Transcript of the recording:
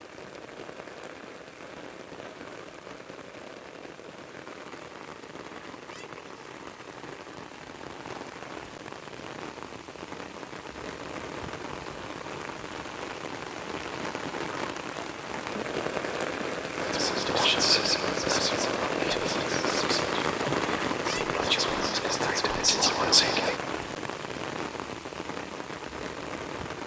(no speech)